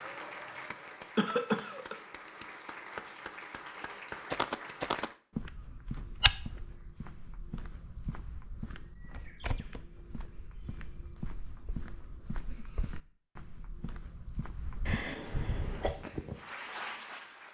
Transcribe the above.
(no speech)